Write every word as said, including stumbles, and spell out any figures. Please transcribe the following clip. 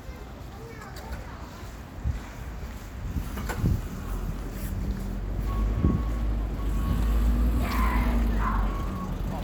(no speech)